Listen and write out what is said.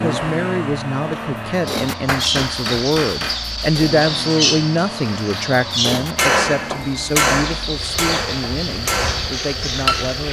because Mary was not a coquette in any sense of the word, and did absolutely nothing to attract men except to be so beautiful, sweet, and winning that they could not let her